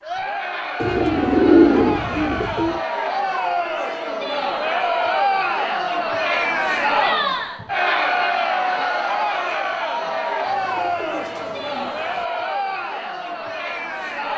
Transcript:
(no speech)